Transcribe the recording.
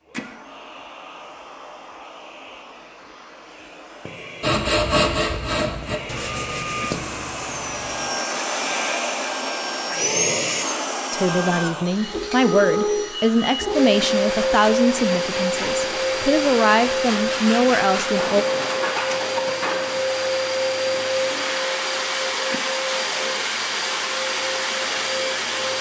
Told that evening, my word is an exclamation with 1,000 significances. Could have arrived from nowhere else than